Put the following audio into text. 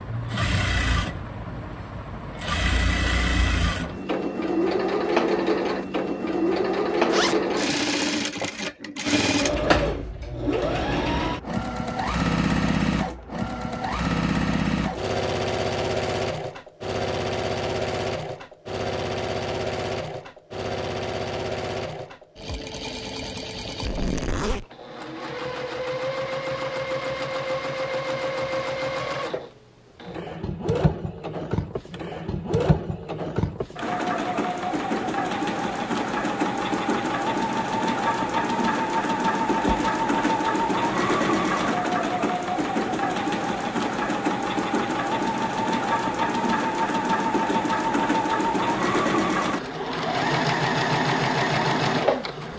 (no speech)